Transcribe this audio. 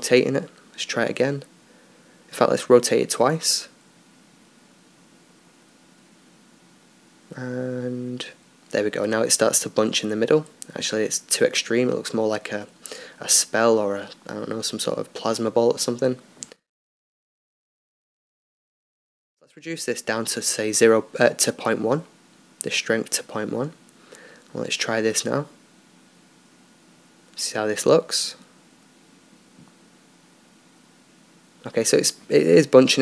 rotating it. Let's try it again. In fact, let's rotate it twice. And there we go. Now it starts to bunch in the middle. Actually, it's too extreme. It looks more like a spell or a, I don't know, some sort of plasma ball or something. Let's reduce this down to say 0.1. The strength to 0.1. Well, let's try this now. See how this looks. Okay, so it is bunching